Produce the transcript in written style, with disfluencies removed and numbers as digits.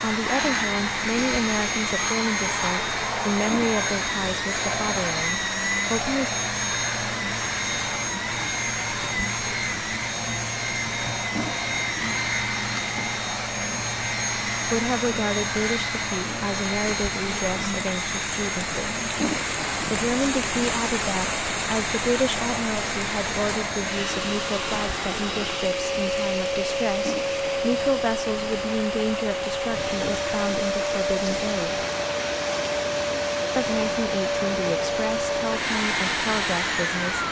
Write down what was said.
On the other hand, many Americans of German descent, in memory of their ties with the fatherland, oppose would have regarded British defeat as a merited redress against his grievances. The German decree added that, as the British Admiralty had ordered the use of neutral flags by English ships in time of distress, neutral vessels would be in danger of destruction if found in the forbidden area. Of 1918, the express, telephone, and telegraph business